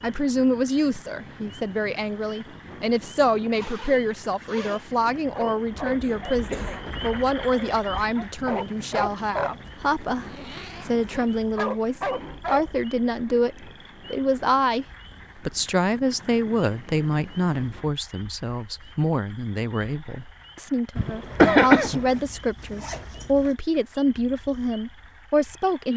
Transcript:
I presume it was you, sir, he said very angrily. And if so, you may prepare yourself for either a flogging or a return to your prison. For one or the other, I am determined you shall have. Papa, said a trembling little voice, Arthur did not do it. It was I. But strive as they would, they might not enforce themselves more than they were able. Listening to her, while she read the scriptures, or repeated some beautiful hymn, or spoke in